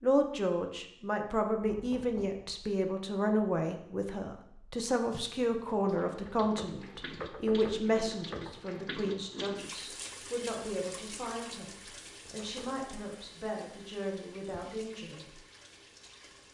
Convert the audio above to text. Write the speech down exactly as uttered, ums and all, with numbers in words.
Lord George might probably even yet be able to run away with her to some obscure corner of the continent in which messengers from the Queen's justice would not be able to find her, and she might perhaps bear the journey without injury.